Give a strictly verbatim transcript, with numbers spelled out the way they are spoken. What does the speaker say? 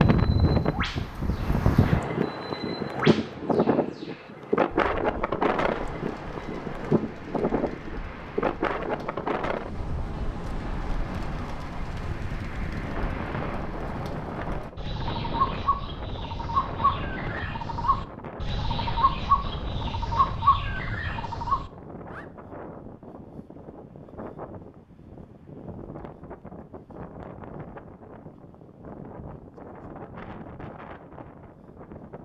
(no speech)